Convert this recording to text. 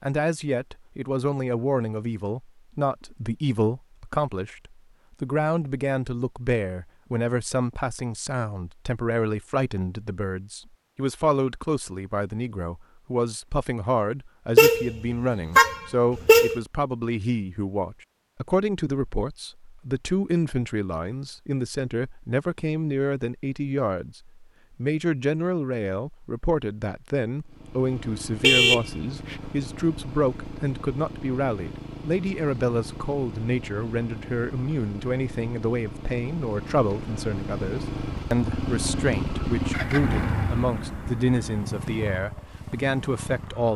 and as yet it was only a warning of evil, not the evil accomplished. The ground began to look bare whenever some passing sound temporarily frightened the birds. He was followed closely by the Negro, who was puffing hard as if he had been running, so it was probably he who watched. According to the reports, the 2 infantry lines in the center never came nearer than 80 yards. Major General Rail reported that then, owing to severe losses, his troops broke and could not be rallied. Lady Arabella's cold nature rendered her immune to anything in the way of pain or trouble concerning others, and restraint, which brooded amongst the denizens of the air, began to affect all